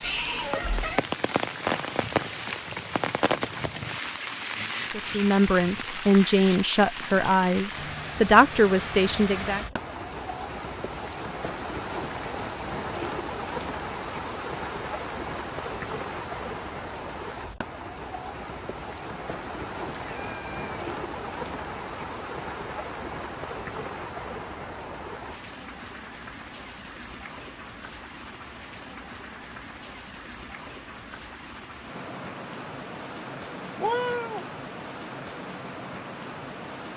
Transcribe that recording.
With remembrance, and Jane shut her eyes. The doctor was stationed exactly.